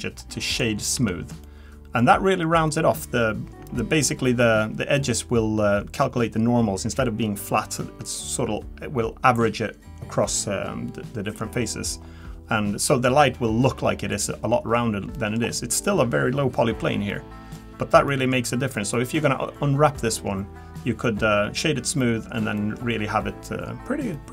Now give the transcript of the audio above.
it to shade smooth. And that really rounds it off. Basically the edges will calculate the normals. Instead of being flat, it will average it across the different faces. And so the light will look like it is a lot rounded than it is. It's still a very low poly plane here, but that really makes a difference. So if you're gonna unwrap this one, you could shade it smooth and then really have it pretty